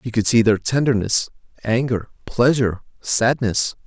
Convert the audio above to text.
You could see their tenderness, anger, pleasure, sadness.